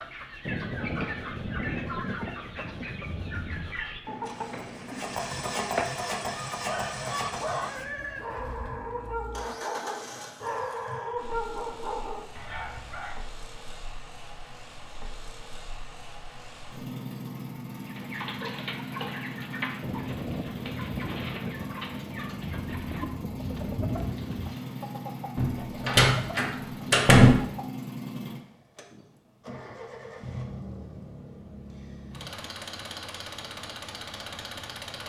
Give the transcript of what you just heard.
(no speech)